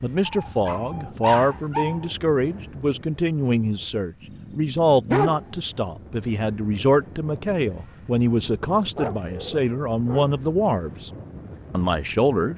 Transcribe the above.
But Mr. Fogg, far from being discouraged, was continuing his search, resolved not to stop if he had to resort to Mackay, when he was accosted by a sailor on one of the wharves. "On my shoulders?"